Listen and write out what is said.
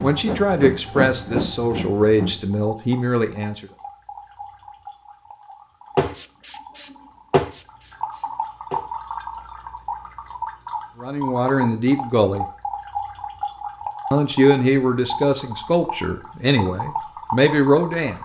When she tried to express this social rage to Milt, he merely answered, running water in the deep gully. Lunch, you and he were discussing sculpture. Anyway, maybe Rodin.